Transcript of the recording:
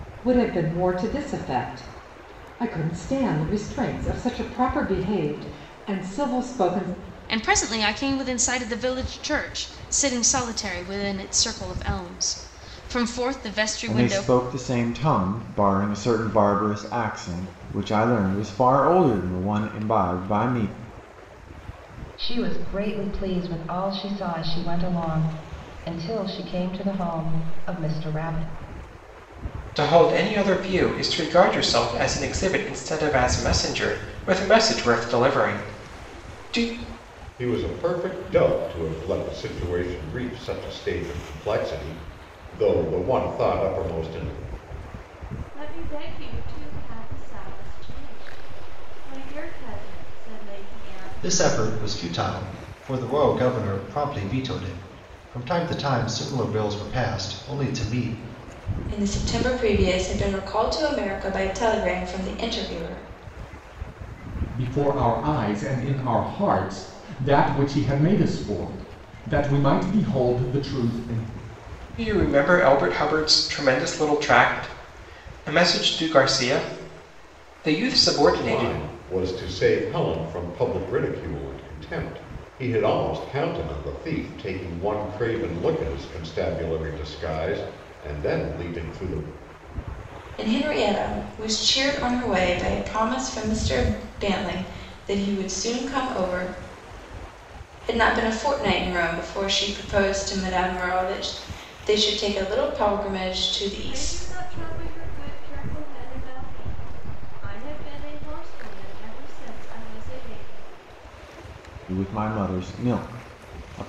would have been more to this effect: I couldn't stand the restraints of such a proper-behaved and civil-spoken... And presently I came within sight of the village church, sitting solitary within its circle of elms. From forth the vestry window... They spoke the same tongue, barring a certain barbarous accent, which I learned was far older than the one imbibed by me. She was greatly pleased with all she saw as she went along, until she came to the home of Mr. Rabbit. To hold any other view is to regard yourself as an exhibit instead of as a messenger, with a message worth delivering. He was a perfect dove to have let the situation reach such a stage of complexity, though the one thought uppermost in it. Let me beg you to have the Sabbath changed. My dear cousin, said Lady Anne. This effort was futile, for the royal governor promptly vetoed it. From time to time, similar bills were passed, only to meet. In the September previous, had been recalled to America by a telegram from the interviewer. Before our eyes and in our hearts, that which he had made us for, that we might behold the truth in him. Do you remember Elbert Hubbard's tremendous little tract, A Message to Garcia? The youth subordinated was to save Helen from public ridicule and contempt. He had almost counted on the thief taking one craven look at his constabulary disguise and then leaping through them. And Henrietta was cheered on her way by a promise from Mr. Bentley that he would soon come over. It had not been a fortnight in Rome before she proposed to Madame Moreau that they should take a little pilgrimage to the east. I have been a horsewoman ever since I was a baby. With my mother's milk, a